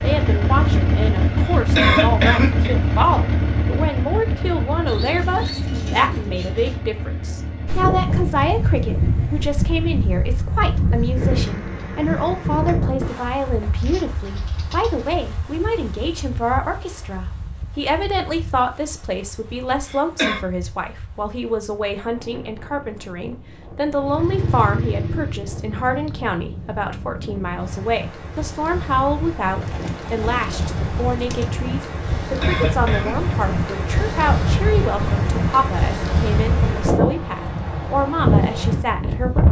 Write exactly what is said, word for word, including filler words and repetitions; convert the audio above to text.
They had been watching, and of course it was all right to kill Father. But when Lord killed one o' their bucks, that made a big difference. Now that Keziah Cricket, who just came in here, is quite a musician, and her old father plays the violin beautifully. By the way, we might engage him for our orchestra." He evidently thought this place would be less lonesome for his wife, while he was away hunting and carpentering, than the lonely farm he had purchased in Hardin County, about fourteen miles away. The storm howled without, and lashed the poor naked trees. The crickets on the warm hearth would chirp out cheery welcome to Papa as he came in from the snowy path, or Mamma as she sat at her work.